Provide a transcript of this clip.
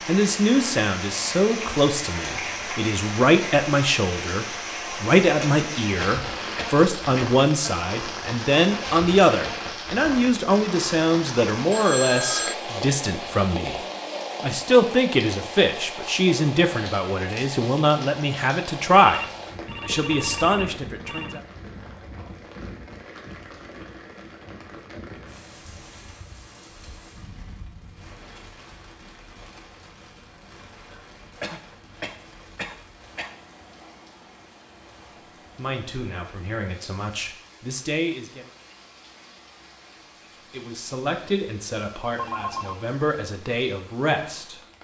And this new sound is so close to me. It is right at my shoulder, right at my ear, first on one side and then on the other. And I'm used only to sounds that are more or less distant from me. I still think it is a fish, but she is indifferent about what it is and will not let me have it to try. I shall be astonished if it turns out... Mine too now from hearing it so much. This day is getting... It was selected and set apart last November as a day of rest.